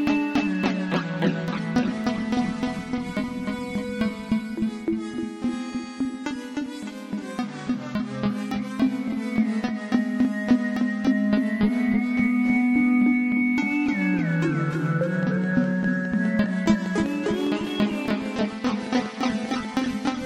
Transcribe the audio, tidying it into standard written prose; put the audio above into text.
(no speech)